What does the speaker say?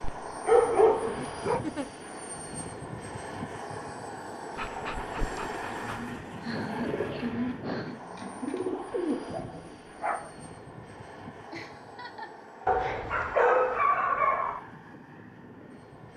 (no speech)